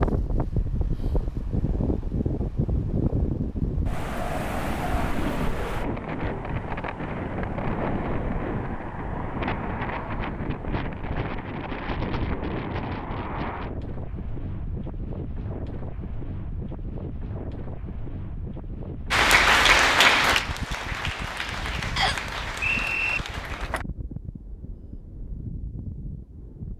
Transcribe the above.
(no speech)